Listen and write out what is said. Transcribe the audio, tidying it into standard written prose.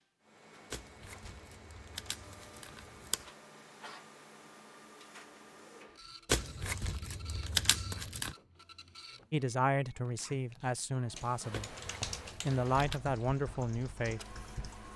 He desired to receive as soon as possible. In the light of that wonderful new faith,